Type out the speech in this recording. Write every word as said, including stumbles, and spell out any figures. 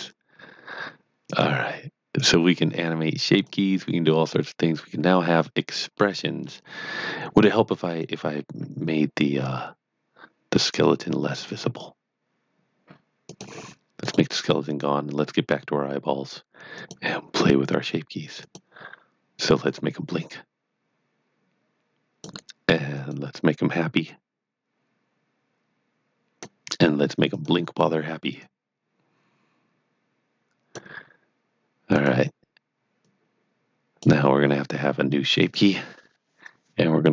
All right. So we can animate shape keys. We can do all sorts of things. We can now have expressions. Would it help if I if I made the uh, the skeleton less visible? Let's make the skeleton gone. And let's get back to our eyeballs and play with our shape keys. So let's make them blink. And let's make them happy. And let's make them blink while they're happy. All right. Now we're going to have to have a new shape key. And we're going to